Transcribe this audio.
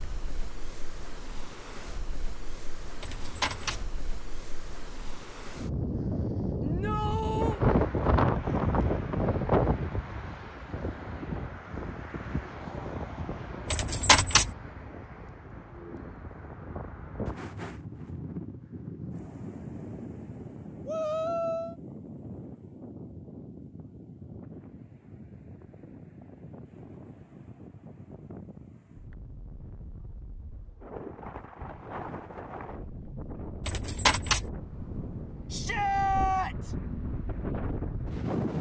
Shit!